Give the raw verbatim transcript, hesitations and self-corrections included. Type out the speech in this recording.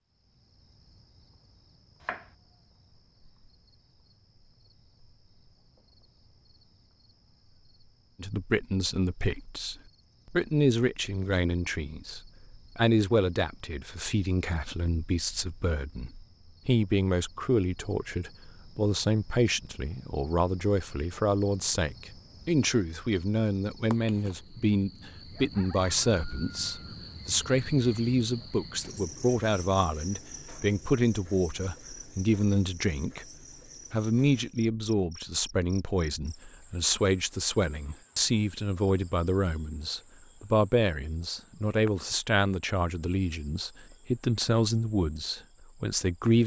To the Britons and the Picts. Britain is rich in grain and trees, and is well adapted for feeding cattle and beasts of burden, he being most cruelly tortured, bore the same patiently, or rather joyfully, for our Lord's sake. In truth, we have known that when men have been bitten by serpents, the scrapings of leaves of books that were brought out of Ireland, being put into water and given them to drink, have immediately absorbed the spreading poison and assuaged the swelling, received and avoided by the Romans. The barbarians, not able to stand the charge of the legions, hid themselves in the woods, whence they grieved